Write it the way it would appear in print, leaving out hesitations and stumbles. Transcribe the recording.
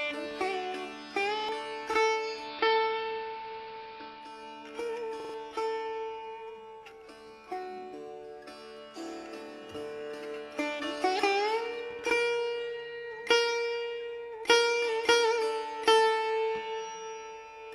(no speech)